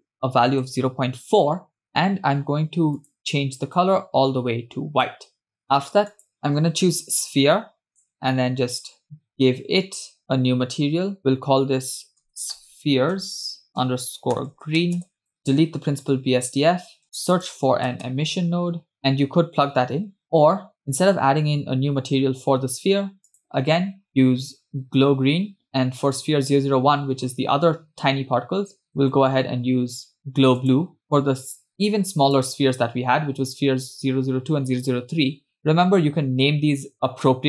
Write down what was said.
a value of 0.4, and I'm going to change the color all the way to white. After that, I'm going to choose sphere and then just give it a new material. We'll call this spheres_green. Delete the principal BSDF, search for an emission node, and you could plug that in. Or instead of adding in a new material for the sphere, again, use glow green. And for sphere 001, which is the other tiny particles, we'll go ahead and use glow blue. For the even smaller spheres that we had, which was spheres 002 and 003, remember you can name these appropriately